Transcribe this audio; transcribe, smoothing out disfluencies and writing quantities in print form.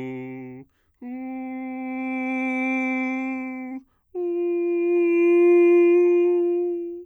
(no speech)